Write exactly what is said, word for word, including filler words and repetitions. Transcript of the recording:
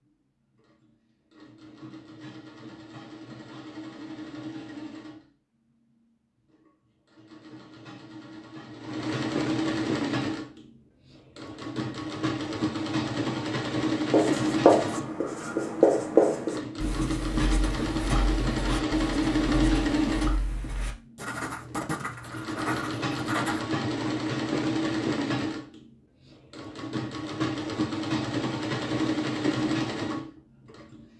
(no speech)